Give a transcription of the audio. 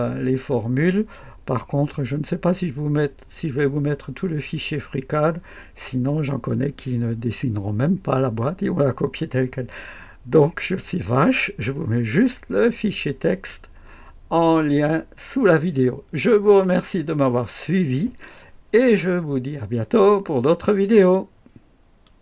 les formules. Par contre, je ne sais pas si je vais vous mettre tout le fichier FreeCAD, sinon j'en connais qui ne dessineront même pas la boîte, ils vont la copier telle quelle. Donc je suis vache, je vous mets juste le fichier texte en lien sous la vidéo. Je vous remercie de m'avoir suivi et je vous dis à bientôt pour d'autres vidéos.